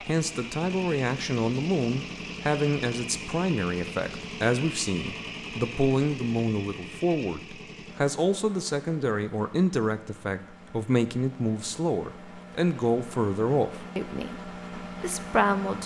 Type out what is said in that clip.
hence the tidal reaction on the Moon having as its primary effect, as we've seen, the pulling the Moon a little forward, has also the secondary or indirect effect of making it move slower and go further off. This Bram will